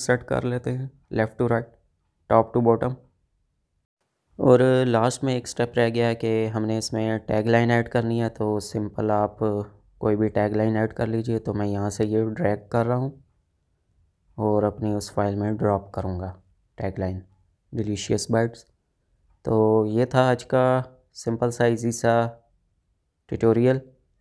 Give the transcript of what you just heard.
Set कर लेते हैं left to right, top to bottom. और लास्ट में एक स्टेप रह गया है कि हमने इसमें टैग लाइन ऐड करनी है। तो सिंपल आप कोई भी टैग लाइन ऐड कर लीजिए। तो मैं यहाँ से ये ड्रैग कर रहा हूँ और अपनी उस फाइल में ड्रॉप करूँगा टैग लाइन डिलीशियस बाइट्स। तो ये था आज का सिंपल सा इजी सा ट्यूटोरियल।